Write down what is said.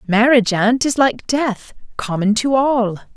Marriage, aunt, is like death, common to all.